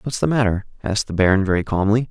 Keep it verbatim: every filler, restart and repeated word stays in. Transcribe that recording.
"What's the matter?" asked the Baron very calmly.